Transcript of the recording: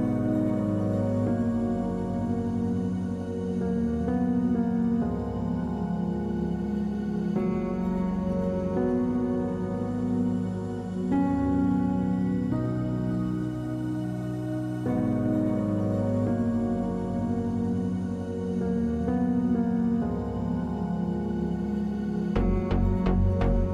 (no speech)